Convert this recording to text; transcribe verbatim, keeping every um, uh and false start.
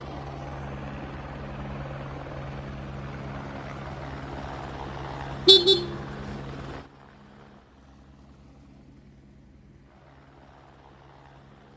(no speech)